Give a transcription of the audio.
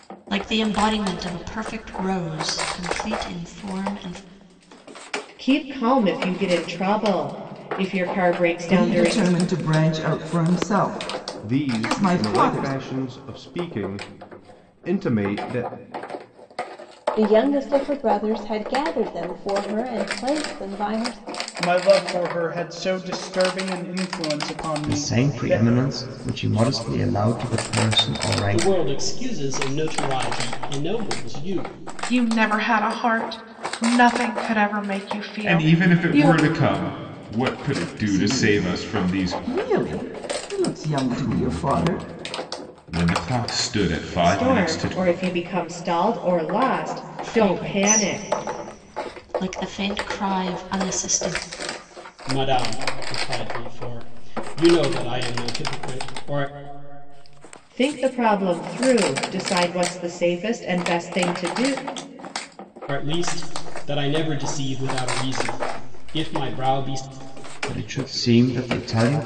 like the embodiment of a perfect rose, complete in form and... Keep calm if you get in trouble. If your car breaks down during... He determined to branch out for himself. These, in the like fashions of speaking, intimate that... The youngest of her brothers had gathered them for her and placed them by her side. My love for her had so disturbing an influence upon me. The same preeminence which you modestly allowed to the person or rank. The world excuses a notoriety ennobles you. You never had a heart. Nothing could ever make you feel. And even if it were to come, what could it do to save us from these... Really? He looks young to be your father. When the clock stood at 5 minutes to... Or if you become stalled or lost, don't panic. Like the faint cry of unassisted... Madame, replied Villefort, you know that I am no hypocrite, or... Think the problem through, decide what's the safest and best thing to do. Or at least, that I never deceive without a reason. If my brow be... But it should seem that the Italian